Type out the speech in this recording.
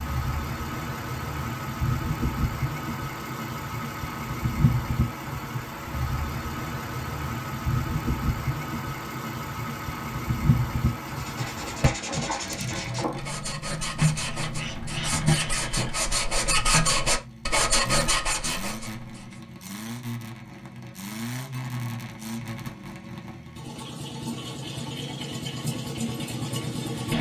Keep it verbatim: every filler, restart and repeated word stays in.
(no speech)